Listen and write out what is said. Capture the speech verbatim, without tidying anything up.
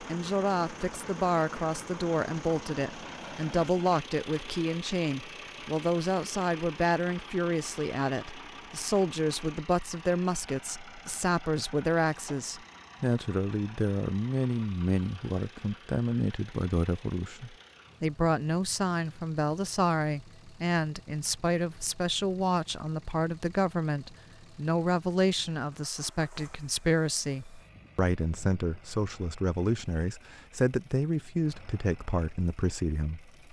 Enjolras fixed the bar across the door and bolted it, and double-locked it with key and chain, while those outside were battering furiously at it, the soldiers with the butts of their muskets, the sappers with their axes. Naturally, there are many, many who are contaminated by the revolution. They brought no sign from Baldassare, and, in spite of special watch on the part of the government, no revelation of the suspected conspiracy. Right and center socialist revolutionaries said that they refused to take part in the Presidium.